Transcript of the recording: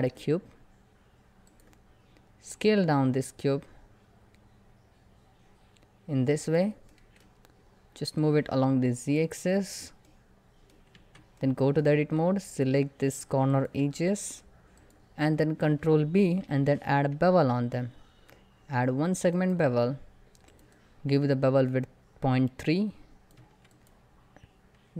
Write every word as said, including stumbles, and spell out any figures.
a cube, scale down this cube in this way, just move it along the z-axis, then go to the edit mode, select this corner edges and then control B and then add a bevel on them. Add one segment bevel, give the bevel width zero point three,